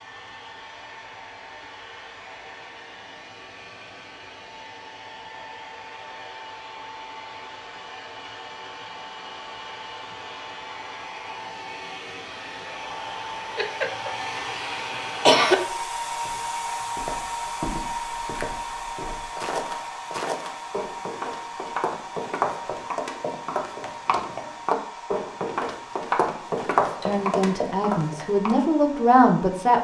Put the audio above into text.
Turned again to Agnes, who had never looked round but sat